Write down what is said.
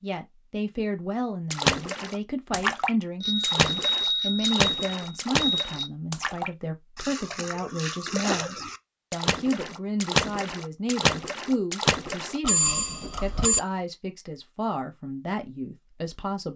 Yet they fared well in the main, for they could fight and drink and sing, and many a fair one smiled upon them in spite of their perfectly outrageous morals. Young Hubert grinned aside to his neighbour, who, perceiving it, kept his eyes fixed as far from that youth as possible.